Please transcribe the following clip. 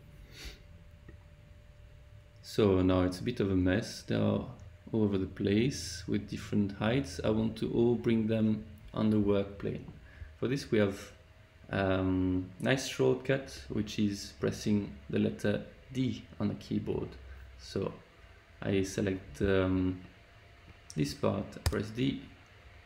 So now it's a bit of a mess. They are all over the place with different heights. I want to all bring them on the work plane. For this we have nice shortcut, which is pressing the letter D on the keyboard. So I select this part, press D,